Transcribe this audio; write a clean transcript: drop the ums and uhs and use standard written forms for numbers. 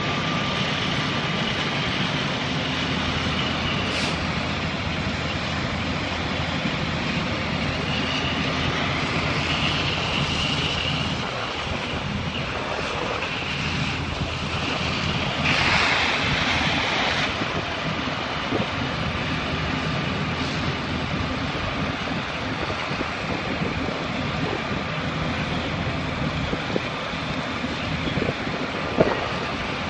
(no speech)